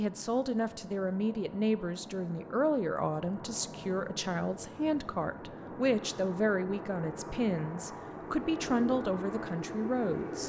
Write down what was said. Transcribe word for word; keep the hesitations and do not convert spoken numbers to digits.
had sold enough to their immediate neighbors during the earlier autumn to secure a child's handcart, which, though very weak on its pins, could be trundled over the country roads.